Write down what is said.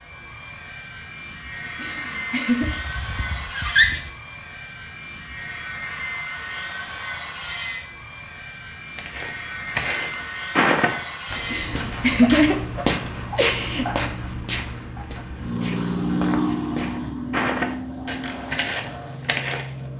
(no speech)